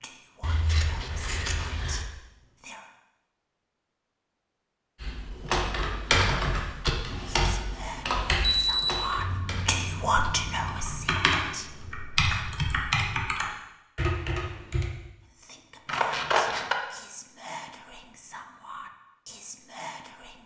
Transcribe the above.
Do you want to know the secret? There. He's murdering someone. Do you want to know a secret? Think about it. He's murdering someone. He's murdering